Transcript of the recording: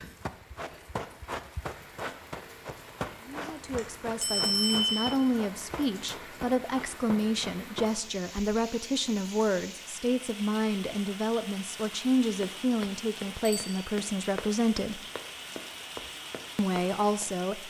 To express by the means not only of speech, but of exclamation, gesture, and the repetition of words, states of mind and developments or changes of feeling taking place in the persons represented. Way also,